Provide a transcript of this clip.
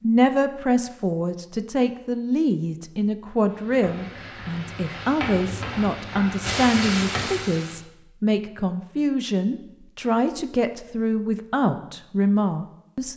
Never press forward to take the lead in a quadrille, and if others, not understanding the figures, make confusion, try to get through without remarks.